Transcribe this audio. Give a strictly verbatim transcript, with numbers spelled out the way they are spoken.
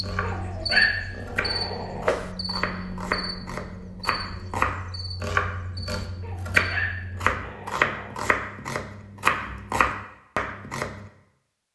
(no speech)